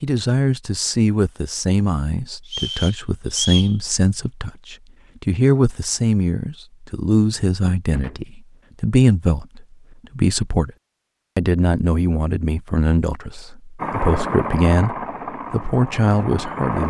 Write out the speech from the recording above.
He desires to see with the same eyes, to touch with the same sense of touch, to hear with the same ears, to lose his identity, to be enveloped, to be supported. I did not know he wanted me for an adulteress. The postscript began, "The poor child was hardly